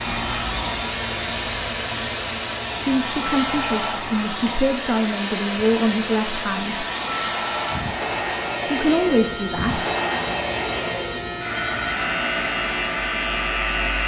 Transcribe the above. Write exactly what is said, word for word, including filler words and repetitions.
Seemed to be concentrated from the superb diamond that he wore on his left hand. "You can always do that."